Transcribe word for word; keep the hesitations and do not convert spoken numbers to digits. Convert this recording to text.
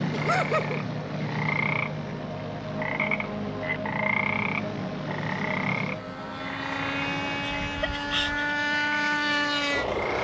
(no speech)